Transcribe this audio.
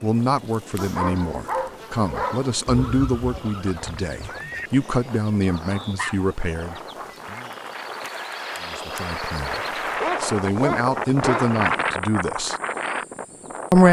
will not work for them anymore. Come, let us undo the work we did today. You cut down the embankments you repaired, which I planned. So they went out into the night to do this.